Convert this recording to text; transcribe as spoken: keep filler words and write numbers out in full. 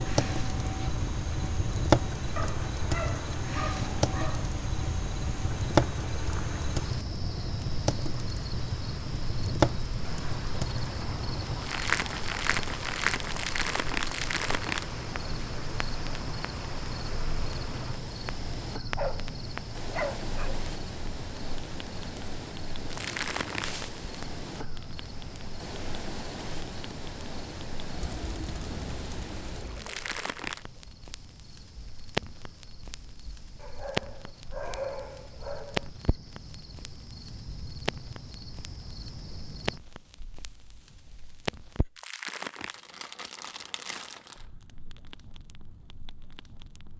(no speech)